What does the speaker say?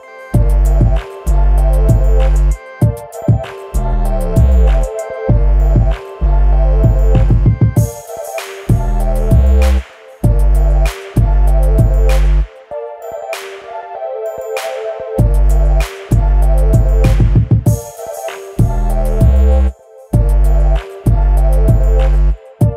(no speech)